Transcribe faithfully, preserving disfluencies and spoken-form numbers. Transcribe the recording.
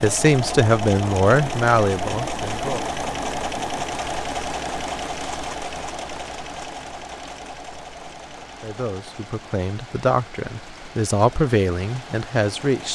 It seems to have been more malleable than gold. By those who proclaimed the doctrine. It is all prevailing and has reached